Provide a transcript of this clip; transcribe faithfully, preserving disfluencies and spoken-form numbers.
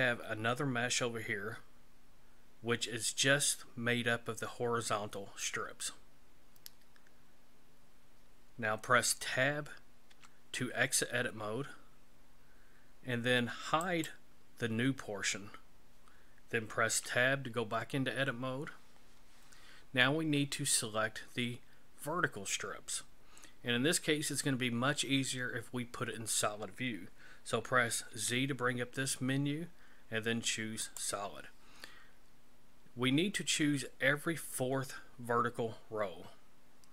have another mesh over here, which is just made up of the horizontal strips. Now press Tab to exit edit mode, and then hide the new portion. Then press Tab to go back into edit mode. Now we need to select the vertical strips, and in this case it's going to be much easier if we put it in solid view. So press Z to bring up this menu and then choose solid. We need to choose every fourth vertical row.